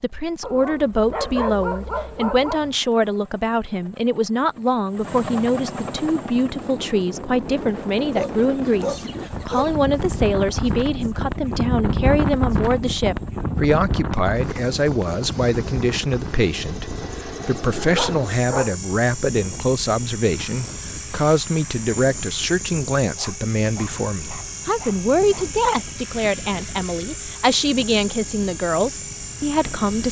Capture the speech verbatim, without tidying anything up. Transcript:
The prince ordered a boat to be lowered and went on shore to look about him, and it was not long before he noticed the two beautiful trees, quite different from any that grew in Greece. Calling one of the sailors, he bade him cut them down and carry them on board the ship. Preoccupied as I was by the condition of the patient, the professional habit of rapid and close observation caused me to direct a searching glance at the man before me. "I've been worried to death," declared Aunt Emily, as she began kissing the girls. He had come to